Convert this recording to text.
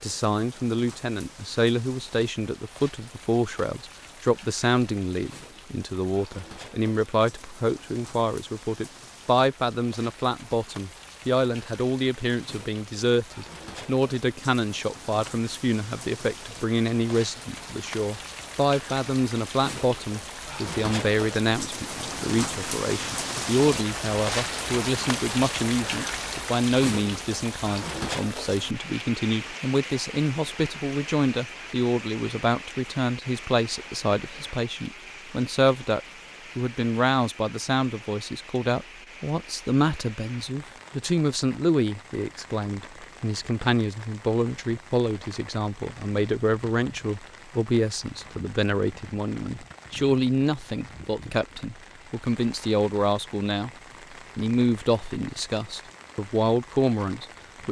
At a sign from the lieutenant, a sailor who was stationed at the foot of the fore-shrouds dropped the sounding lead into the water, and in reply to Procope's inquiries reported 5 fathoms and a flat bottom. The island had all the appearance of being deserted, nor did a cannon shot fired from the schooner have the effect of bringing any resident to the shore. 5 fathoms and a flat bottom was the unvaried announcement for each operation. The orderlies, however, who had listened with much amusement, but by no means disinclined for the conversation to be continued, and with this inhospitable rejoinder, the orderly was about to return to his place at the side of his patient, when Servadac, who had been roused by the sound of voices, called out, "What's the matter, Ben-Zoof?" "The tomb of St. Louis," he exclaimed, and his companions involuntarily followed his example and made a reverential obeisance to the venerated monument. "Surely nothing," thought the captain, "will convince the old rascal now," and he moved off in disgust. Of wild cormorants,